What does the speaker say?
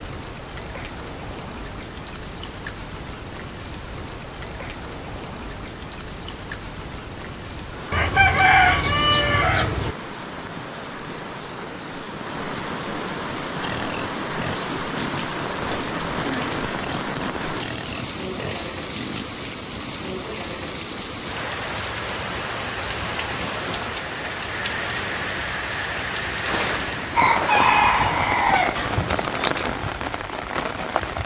(no speech)